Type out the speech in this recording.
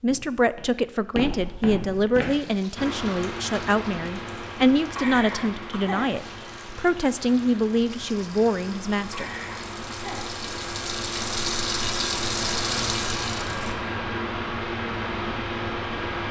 Mr. Brett took it for granted he had deliberately and intentionally shut out Mary, and Mewks did not attempt to deny it, protesting he believed she was boring his master.